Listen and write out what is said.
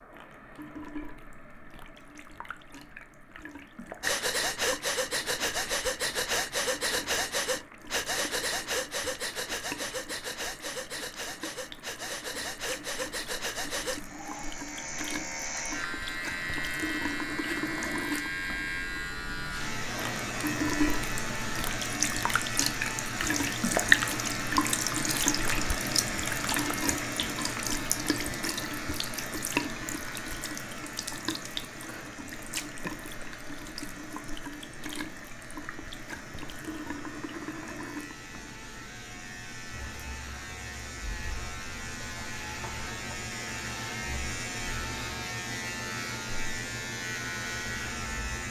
(no speech)